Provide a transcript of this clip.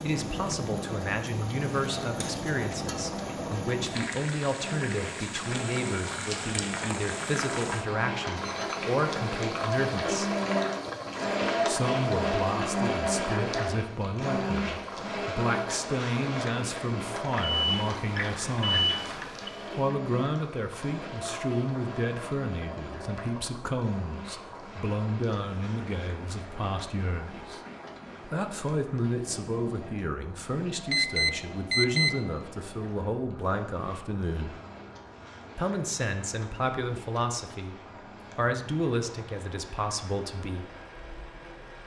It is possible to imagine a universe of experiences in which the only alternative between neighbors would be either physical interaction or complete inertness. Some were blasted in spirit as if by lightning, black stains as from fire marking their sides, while the ground at their feet was strewn with dead fir needles and heaps of cones blown down in the gales of past years. That 5 minutes of overhearing furnished Eustacia with visions enough to fill the whole blank afternoon. Common sense and popular philosophy are as dualistic as it is possible to be.